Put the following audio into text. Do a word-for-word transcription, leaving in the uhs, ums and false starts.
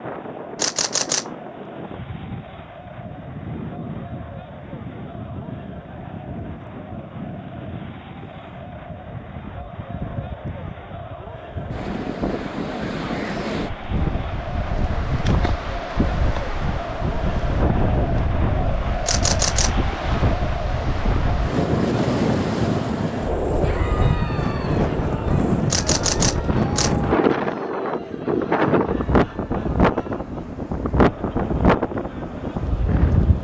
(no speech)